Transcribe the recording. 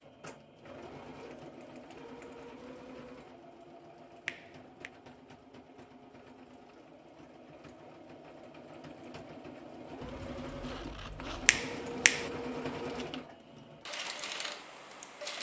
(no speech)